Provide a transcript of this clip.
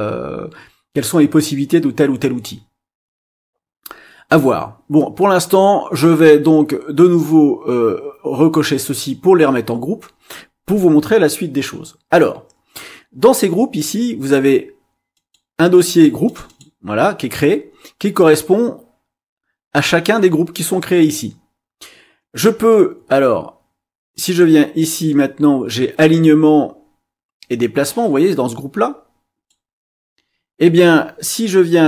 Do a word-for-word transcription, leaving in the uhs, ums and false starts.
euh, quelles sont les possibilités de tel ou tel outil. À voir. Bon, pour l'instant, je vais donc de nouveau euh, recocher ceci pour les remettre en groupe, pour vous montrer la suite des choses. Alors, dans ces groupes ici, vous avez un dossier groupe, voilà, qui est créé, qui correspond à chacun des groupes qui sont créés ici. Je peux, alors, si je viens ici maintenant, j'ai alignement et déplacement, vous voyez, dans ce groupe-là. Eh bien, si je viens